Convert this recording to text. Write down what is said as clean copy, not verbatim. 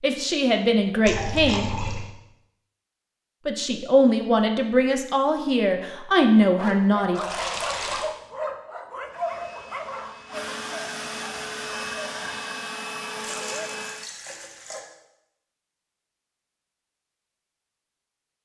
if she had been in great pain. But she only wanted to bring us all here. I know her naughty.